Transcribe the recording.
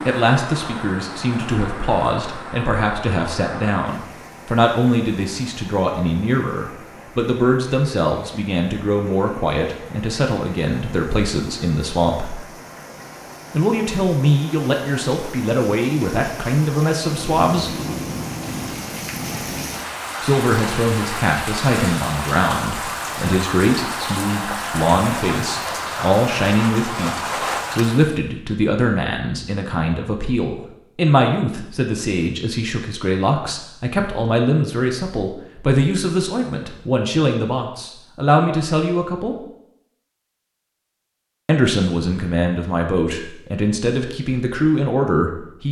At last the speakers seemed to have paused, and perhaps to have sat down, for not only did they cease to draw any nearer, but the birds themselves began to grow more quiet and to settle again to their places in the swamp. "And will you tell me you'll let yourself be led away with that kind of a mess of swabs?" Silver had thrown his hat beside him on the ground, and his great, smooth, blond face, all shining with heat, was lifted to the other man's in a kind of appeal. "In my youth," said the sage as he shook his grey locks, "I kept all my limbs very supple by the use of this ointment, 1 shilling the box. Allow me to sell you a couple?" Anderson was in command of my boat, and instead of keeping the crew in order, he